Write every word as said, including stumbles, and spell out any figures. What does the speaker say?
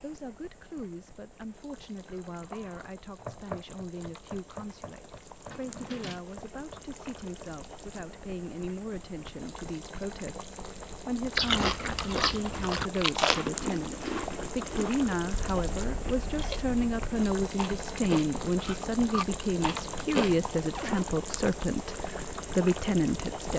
Those are good clues, but unfortunately while there I talked Spanish only in a few consulates. Fray Sevilla was about to seat himself without paying any more attention to these protests, when his eyes happened to encounter those of the lieutenant. Victorina, however, was just turning up her nose in disdain when she suddenly became as furious as a trampled serpent. The lieutenant had stepped